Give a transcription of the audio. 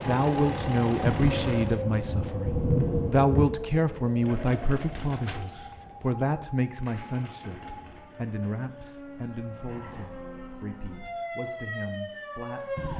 Thou wilt know every shade of my suffering. Thou wilt care for me with thy perfect fatherhood, for that makes my sonship, and enwraps and enfolds it. Repeat. Was to him flat